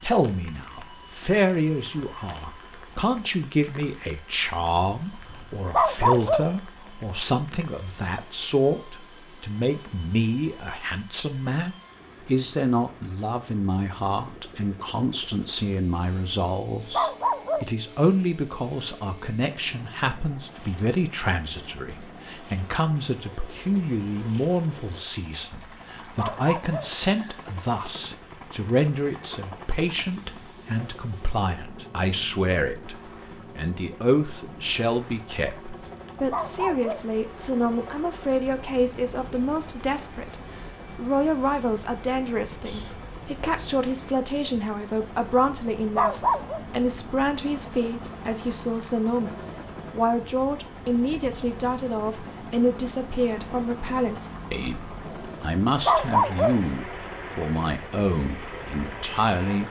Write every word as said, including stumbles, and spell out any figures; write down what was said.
Tell me now, fairy as you are, can't you give me a charm or a filter or something of that sort to make me a handsome man? Is there not love in my heart and constancy in my resolves? It is only because our connection happens to be very transitory and comes at a peculiarly mournful season that I consent thus to render it so patient and compliant. I swear it, and the oath shall be kept. But seriously, Tsunomu, I'm afraid your case is of the most desperate. Royal rivals are dangerous things. He cut short his flirtation, however, abruptly enough, and sprang to his feet as he saw Tsunomu, while George immediately darted off and disappeared from the palace. I must have you for my own, entirely